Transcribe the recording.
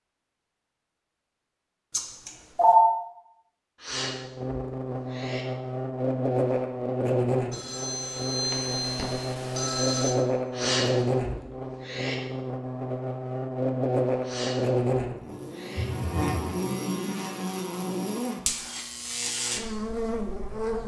(no speech)